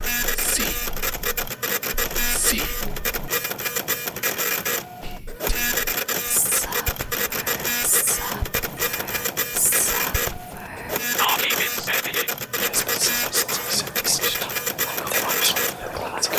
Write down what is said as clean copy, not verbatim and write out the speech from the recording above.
(no speech)